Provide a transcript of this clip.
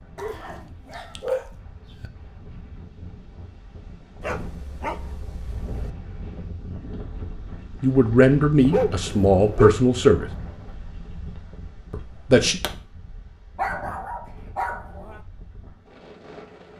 You would render me a small personal service. That she...